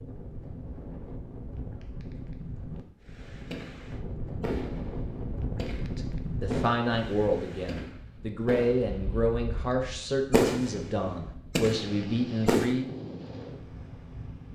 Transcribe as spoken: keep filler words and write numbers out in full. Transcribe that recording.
The finite world again. The gray and growing harsh certainties of dawn. Was to be beaten free